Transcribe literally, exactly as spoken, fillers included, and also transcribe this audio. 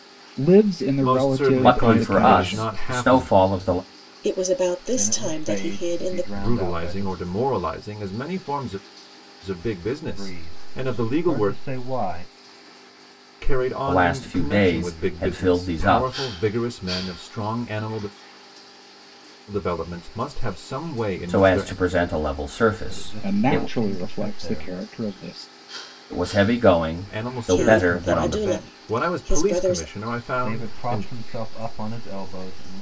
lives in the Most relative... Luckily for us, snowfall of the... It was about this time that he hid in the... Brutalizing or demoralizing as many forms of, of big business, and of the legal work say why. carried on the last few days with big had business. Filled these up. Powerful, vigorous men of strong animal de development must have some way in so as to present a level surface. And naturally it reflects the character of this. It was heavy going, though better than on the bed. When I was police commissioner, I found... David propped himself up on his elbows and